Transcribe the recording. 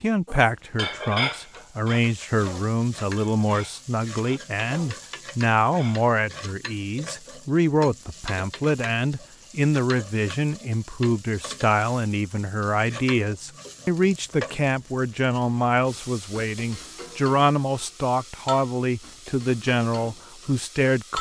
She unpacked her trunks, arranged her rooms a little more snugly, and, now more at her ease, rewrote the pamphlet and, in the revision, improved her style and even her ideas. They reached the camp where General Miles was waiting. Geronimo stalked haughtily to the general, who stared